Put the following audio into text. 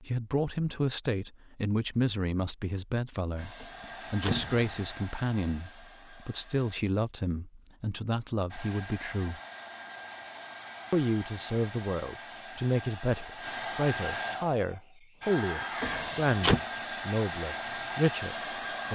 He had brought him to a state in which misery must be his bedfellow, and disgrace his companion, but still she loved him, and to that love he would be true. For you to serve the world, to make it better, brighter, higher, holier, grander, nobler, richer,